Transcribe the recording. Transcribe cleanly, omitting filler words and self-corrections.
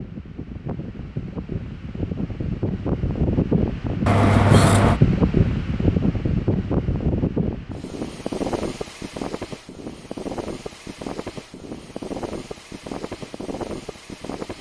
(no speech)